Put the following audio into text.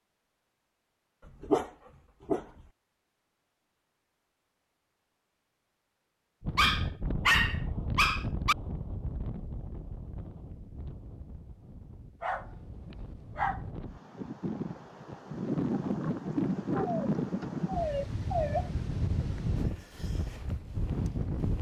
(no speech)